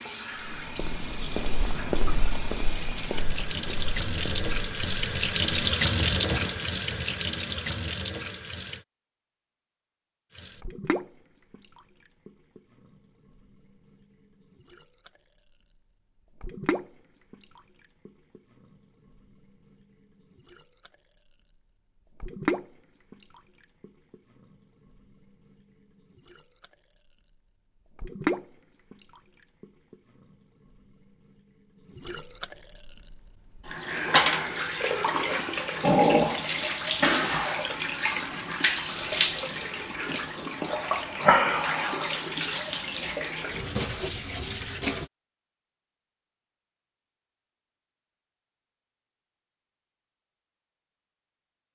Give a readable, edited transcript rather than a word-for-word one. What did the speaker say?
(no speech)